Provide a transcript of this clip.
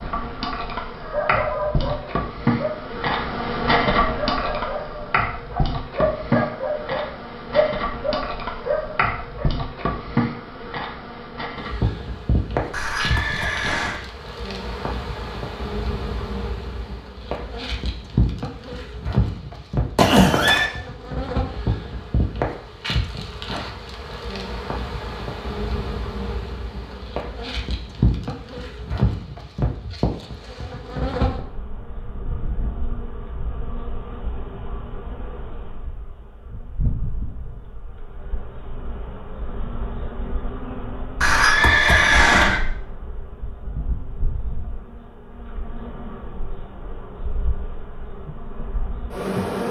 (no speech)